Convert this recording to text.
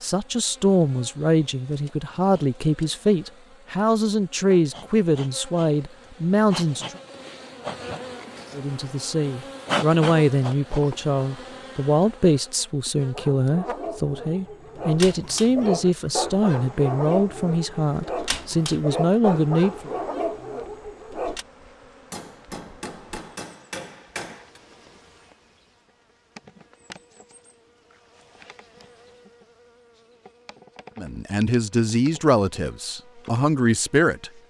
Such a storm was raging that he could hardly keep his feet. Houses and trees quivered and swayed, mountains drifted into the sea. "Run away then, you poor child. The wild beasts will soon kill her," thought he. And yet it seemed as if a stone had been rolled from his heart, since it was no longer needful. And his diseased relatives, a hungry spirit,